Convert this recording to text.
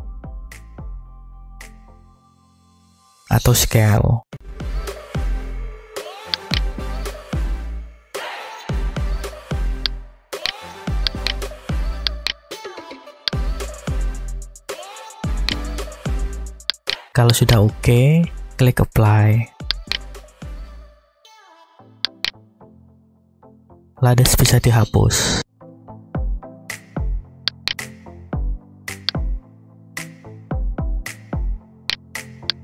atau scale. Kalau sudah oke, klik apply. Lades bisa dihapus.